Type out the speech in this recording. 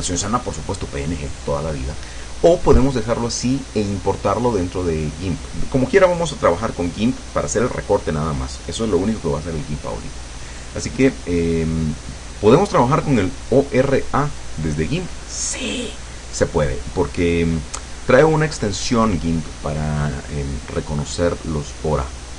sana, por supuesto PNG toda la vida, o podemos dejarlo así e importarlo dentro de GIMP. Como quiera vamos a trabajar con GIMP para hacer el recorte nada más. Eso es lo único que va a hacer el GIMP ahorita. Así que ¿podemos trabajar con el ORA desde GIMP? Sí, se puede, porque trae una extensión GIMP para reconocer los ORA.